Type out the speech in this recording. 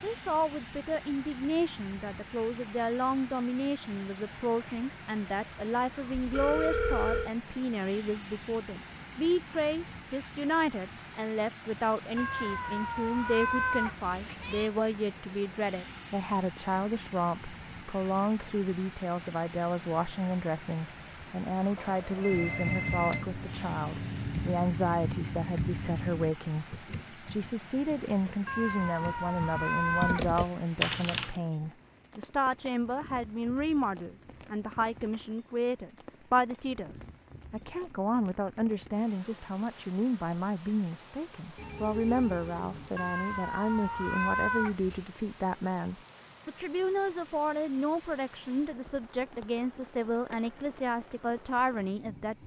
He saw with bitter indignation that the close of their long domination was approaching, and that a life of inglorious toil and penury was before them. Betrayed, disunited, and left without any chief in whom they could confide, they were yet to be dreaded. They had a childish romp, prolonged through the details of Idella's washing and dressing, and Annie tried to lose, in her frolic with the child, the anxieties that had beset her waking. She succeeded in confusing them with one another in one dull, indefinite pain. The Star Chamber had been remodelled, and the High Commission created, by the cheaters. I can't go on without understanding just how much you mean by my being mistaken. Well, remember, Ralph, said Annie, that I'm with you in whatever you do to defeat that man. The tribunals afforded no protection to the subject against the civil and ecclesiastical tyranny of that